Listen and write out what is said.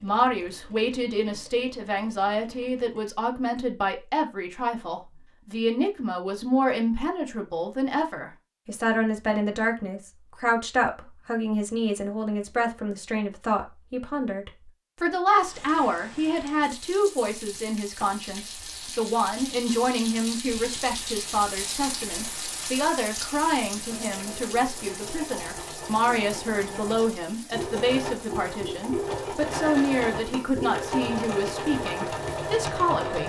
Marius waited in a state of anxiety that was augmented by every trifle. The enigma was more impenetrable than ever. He sat on his bed in the darkness, crouched up, hugging his knees and holding his breath from the strain of thought. He pondered. For the last hour, he had had two voices in his conscience, the one enjoining him to respect his father's testament, the other crying to him to rescue the prisoner. Marius heard below him, at the base of the partition, but so near that he could not see who was speaking. This colloquy